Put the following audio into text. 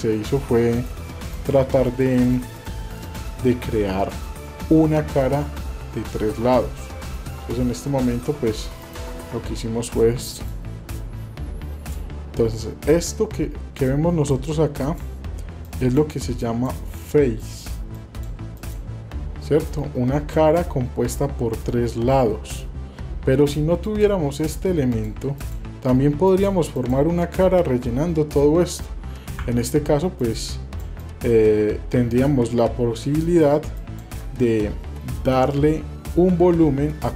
se hizo fue tratar de crear una cara de 3 lados. Entonces en este momento pues lo que hicimos fue esto. Entonces esto que vemos nosotros acá es lo que se llama face, ¿cierto? Una cara compuesta por 3 lados. Pero si no tuviéramos este elemento, también podríamos formar una cara rellenando todo esto. En este caso pues tendríamos la posibilidad de darle un volumen a